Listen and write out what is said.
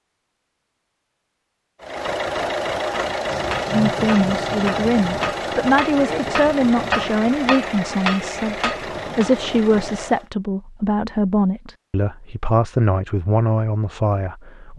Famous with a grin, but Maggie was determined not to show any weakness on this subject, as if she were susceptible about her bonnet. He passed the night with one eye on the fire,